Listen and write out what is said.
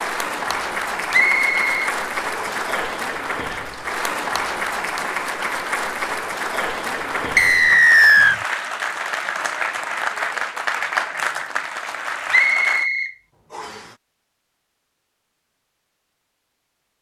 (no speech)